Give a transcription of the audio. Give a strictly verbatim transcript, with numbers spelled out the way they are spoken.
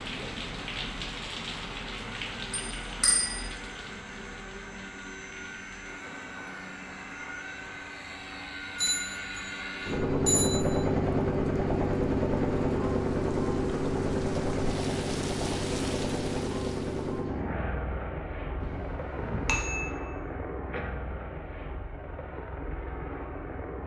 (no speech)